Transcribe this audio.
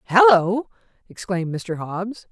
"Hello!" exclaimed Mr. Hobbs.